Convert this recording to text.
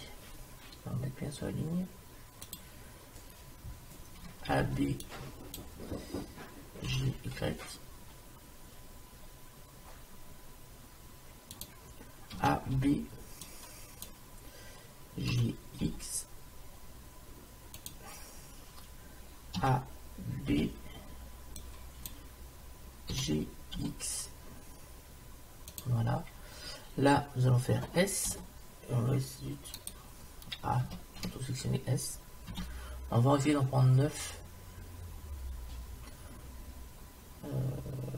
Donc des pinceaux alignés. A, B, G, Y. A, B, G, X. A, B, G, X. Voilà. Là, nous allons faire S. Et on va essayer A. On va sélectionner S. On va essayer d'en prendre 9.